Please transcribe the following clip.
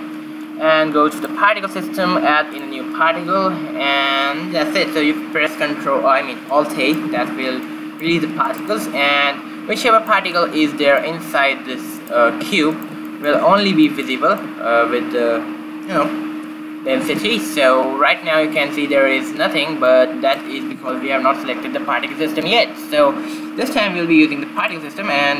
and go to the particle system, add in a new particle, and that's it. So you press Alt-A, that will release the particles, and whichever particle is there inside this cube will only be visible with the density. So right now you can see there is nothing, but that is because we have not selected the particle system yet. So this time we'll be using the particle system, and